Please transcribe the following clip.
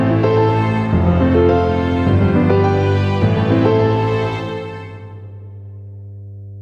(no speech)